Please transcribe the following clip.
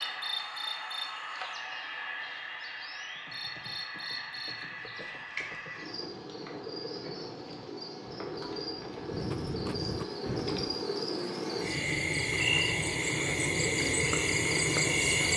(no speech)